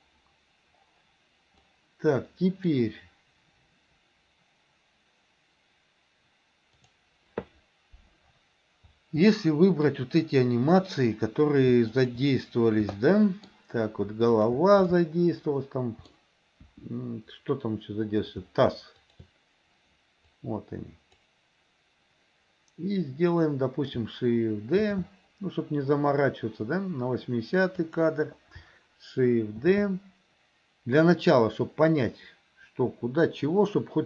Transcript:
Так, теперь если выбрать вот эти анимации, которые задействовались, да, так вот голова задействовалась, там, что там еще задействовалось, таз, вот они. И сделаем, допустим, Shift D, ну, чтобы не заморачиваться, да, на 80-й кадр, Shift D. Для начала, чтобы понять, что, куда, чего, чтобы хоть